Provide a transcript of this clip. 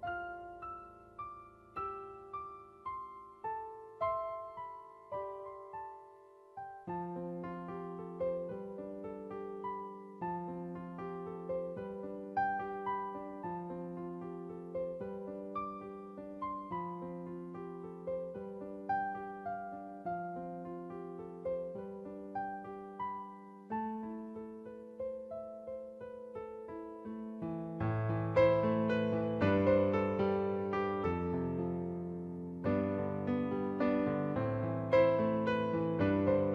(no speech)